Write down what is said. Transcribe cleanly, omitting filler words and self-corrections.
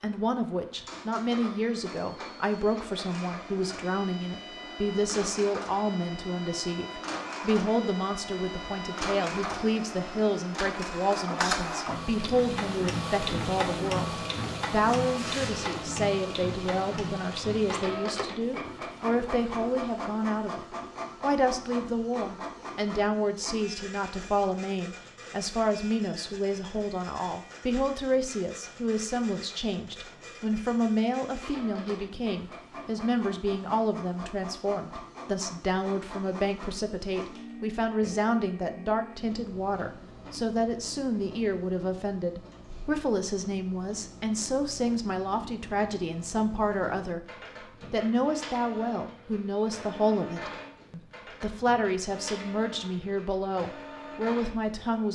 and one of which, not many years ago, I broke for someone who was drowning in it. Be this a seal all men to undeceive. Behold the monster with the pointed tail, who cleaves the hills and breaketh walls and weapons. Behold him who infecteth all the world. Valor and courtesy say if they dwell within our city as they used to do, or if they wholly have gone out of it. Why dost leave the war? And downward ceased he not to fall amain, as far as Minos, who lays a hold on all. Behold Tiresias, who his semblance changed, when from a male a female he became, his members being all of them transformed. Thus downward from a bank precipitate, we found resounding that dark-tinted water, so that it soon the ear would have offended. Ripholus his name was, and so sings my lofty tragedy in some part or other, that knowest thou well, who knowest the whole of it. The flatteries have submerged me here below, wherewith my tongue was